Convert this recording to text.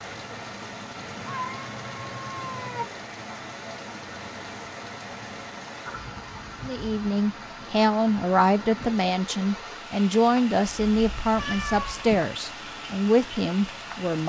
In the evening, Helen arrived at the mansion and joined us in the apartments upstairs, and with him were